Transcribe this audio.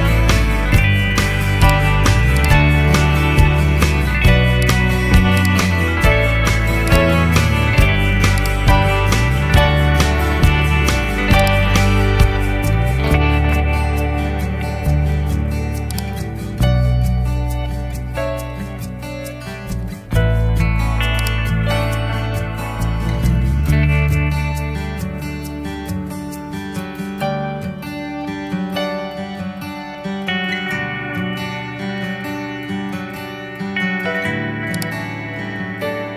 (no speech)